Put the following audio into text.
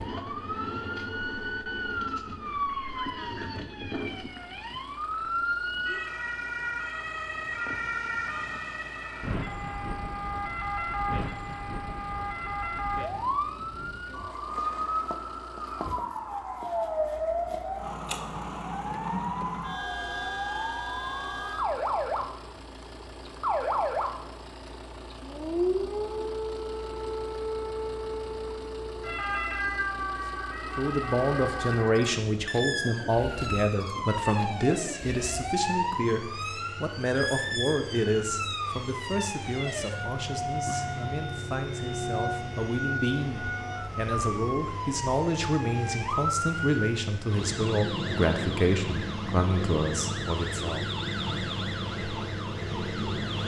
Through the bond of generation which holds them all together. But from this it is sufficiently clear what manner of world it is. From the first appearance of consciousness, a man finds himself a willing being, and as a rule, his knowledge remains in constant relation to his will of gratification, coming to us of itself.